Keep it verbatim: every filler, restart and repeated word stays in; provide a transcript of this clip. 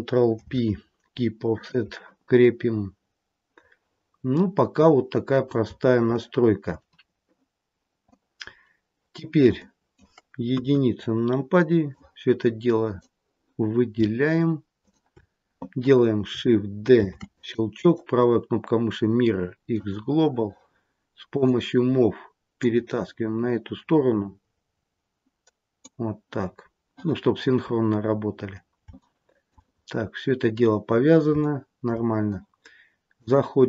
Ctrl-P, Keep Offset крепим. Ну, пока вот такая простая настройка. Теперь единицы на нампаде. Все это дело выделяем. Делаем Shift-D, щелчок, правая кнопка мыши Mirror X Global. С помощью Move перетаскиваем на эту сторону. Вот так. Ну, чтобы синхронно работали. Так, все это дело повязано. Нормально. Заходим.